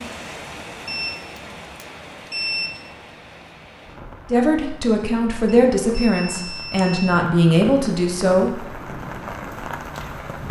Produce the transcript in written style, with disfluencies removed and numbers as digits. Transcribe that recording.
endeavored to account for their disappearance, and not being able to do so,